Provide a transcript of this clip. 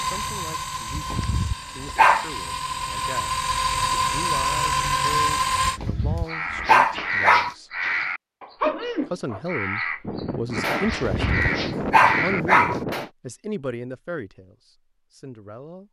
something like Lucy, who was Sherwood, I guess, with blue eyes and a long, straight nose. Cousin Helen was as interesting and unreal as anybody in the fairy tales. Cinderella,